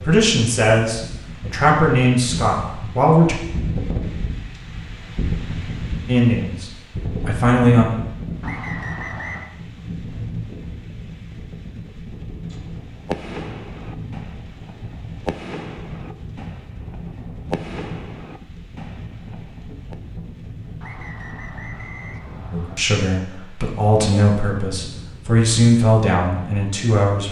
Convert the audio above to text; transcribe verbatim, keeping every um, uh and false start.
Tradition says a trapper named Scott, while returning Indians, I finally un- sugar, but all to no purpose, for he soon fell down, and in two hours